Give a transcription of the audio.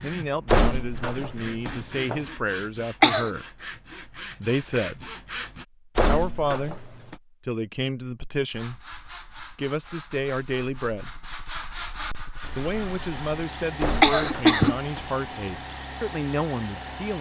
Then he knelt down at his mother's knee to say his prayers after her. They said, "Our Father," till they came to the petition, "Give us this day our daily bread." The way in which his mother said these words made Johnny's heart ache. Certainly no one would steal